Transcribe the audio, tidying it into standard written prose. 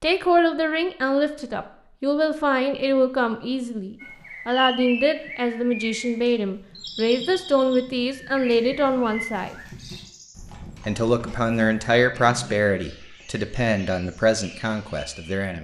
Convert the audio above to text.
Take hold of the ring and lift it up. You will find it will come easily. Aladdin did as the magician bade him, raised the stone with ease and laid it on one side. And to look upon their entire prosperity, to depend on the present conquest of their enemy.